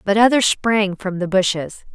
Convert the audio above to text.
but others sprang from the bushes.